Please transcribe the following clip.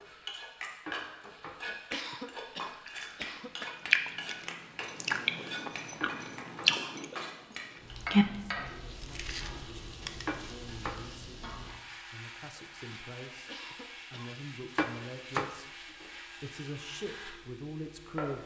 Yeah. It's warm and windy, and the cassocks in place, and the hymn books on the ledges. It is a ship with all its crew of